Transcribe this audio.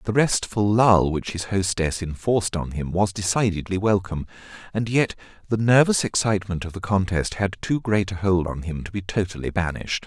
The restful lull which his hostess enforced on him was decidedly welcome, and yet the nervous excitement of the contest had too great a hold on him to be totally banished.